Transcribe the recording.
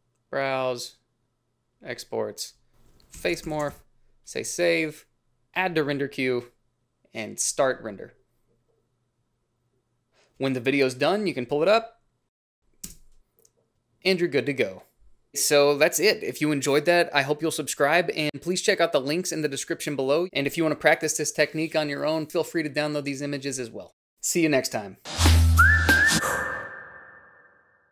Browse, exports, face morph, say save, add to render queue, and start render. When the video's done, you can pull it up, and you're good to go. So that's it. If you enjoyed that, I hope you'll subscribe, and please check out the links in the description below. And if you want to practice this technique on your own, feel free to download these images as well. See you next time.